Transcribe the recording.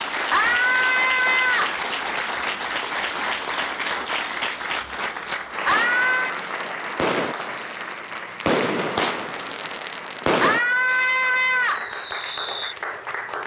(no speech)